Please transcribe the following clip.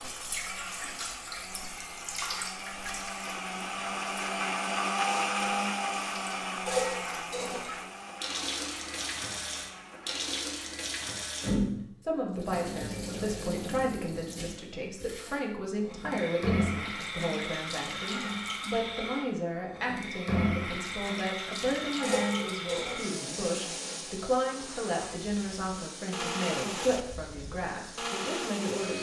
Some of the bystanders at this point tried to convince Mr. Chase that Frank was entirely innocent of the whole transaction, but the miser, acting on the principle that a bird in the hand is worth two in the bush, declined to let the generous offer Frank had made slip from his grasp. With this many orders